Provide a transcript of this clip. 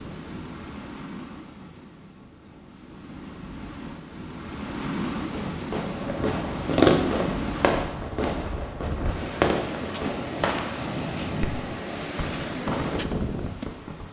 (no speech)